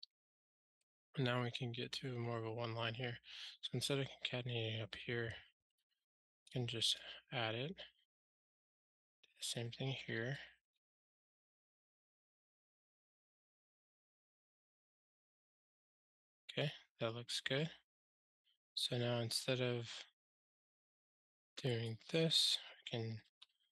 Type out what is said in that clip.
Now we can get to more of a one line here. So instead of concatenating up here, you can just add it. Do the same thing here. Okay, that looks good. So now instead of doing this, we can